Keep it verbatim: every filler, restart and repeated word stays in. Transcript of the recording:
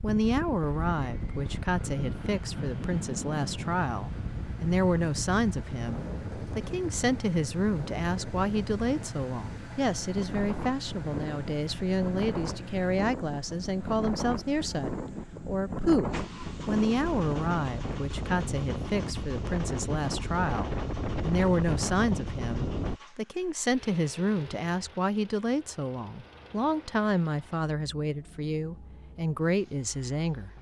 When the hour arrived, which Katse had fixed for the prince's last trial, and there were no signs of him, the king sent to his room to ask why he delayed so long. Yes, it is very fashionable nowadays for young ladies to carry eyeglasses and call themselves nearsighted, or poo. When the hour arrived, which Katse had fixed for the prince's last trial, and there were no signs of him, the king sent to his room to ask why he delayed so long. Long time my father has waited for you, and great is his anger.